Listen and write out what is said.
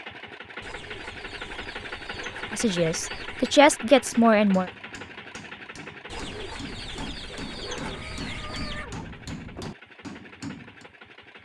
Passages, the chest gets more and more.